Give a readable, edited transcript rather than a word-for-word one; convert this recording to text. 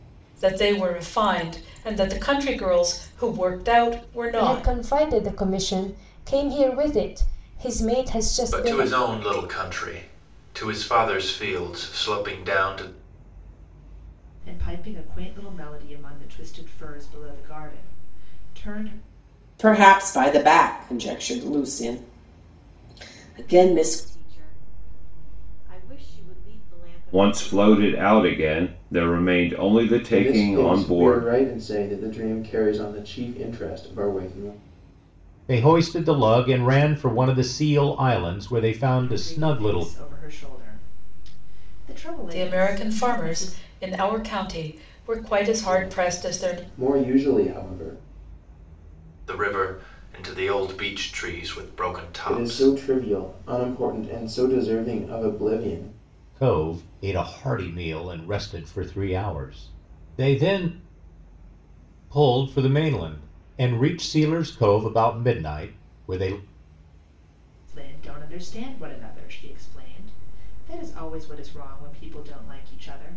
that they were refined, and that the country girls who worked out were not. He had confided the commission, came here with it. His mate has just been... But to his own little country, to his father's fields, sloping down to... And piping a quaint little melody among the twisted firs below the garden, turned... Perhaps by the back, conjectured Lucian. Again, Miss... Once floated out again, there remained only the taking on board. We are right in saying that the dream carries on the chief interest of our waking life. They hoisted the lug and ran for one of the seal islands, where they found a snug little... over her shoulder. The American farmers in our county were quite as hard-pressed as their... More usually, however. The river into the old beech trees with broken tops. It is so trivial, unimportant, and so deserving of oblivion. Cove ate a hearty meal and rested for 3 hours. They then pulled for the mainland and reached Sealer's Cove about midnight, where they... Flynn don't understand one another, she explained. That is always what is wrong when people don't like each other.